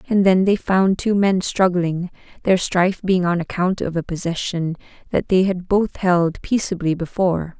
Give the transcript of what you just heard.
And then they found 2 men struggling, their strife being on account of a possession that they had both held peaceably before.